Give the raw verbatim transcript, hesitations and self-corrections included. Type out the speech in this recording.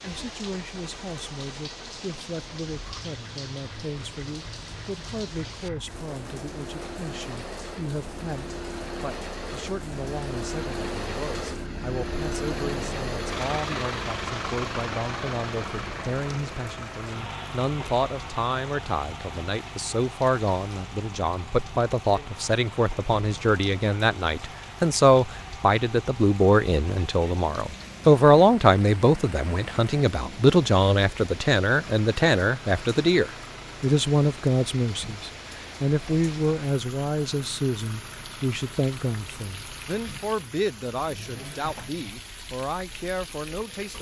A situation is possible that gives that little credit on my planes for you would hardly correspond to the education you have had. But to shorten the long segment of the words, I will pass over in silence all the artifacts employed by Don Fernando for declaring his passion for me. None thought of time or tide till the night was so far gone that Little John, put by the thought of setting forth upon his journey again that night, and so bided at the Blue Boar Inn until the morrow. So for a long time they both of them went hunting about, Little John after the tanner, and the tanner after the deer. It is one of God's mercies, and if we were as wise as Susan, we should thank God for it. Then forbid that I should doubt thee, for I care for no taste